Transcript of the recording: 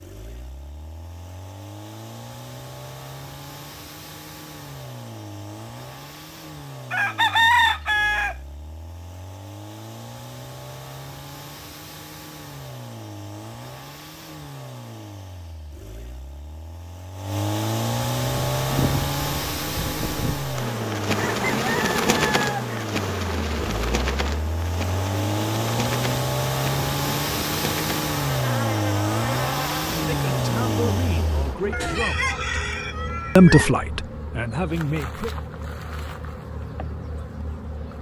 Great drum them to flight, and having made